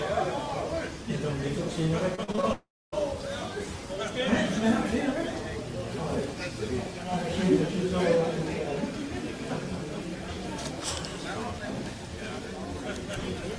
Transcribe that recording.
(no speech)